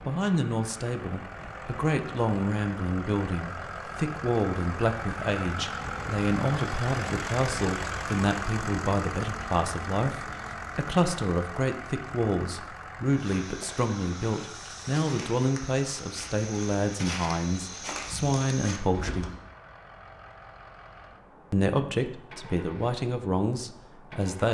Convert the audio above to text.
Behind the North Stable, a great long rambling building, thick-walled and black with age, lay an older part of the castle than that peopled by the better class of life. A cluster of great thick walls, rudely but strongly built, now the dwelling place of stable lads and hinds, swine and poultry. And their object to be the righting of wrongs, as they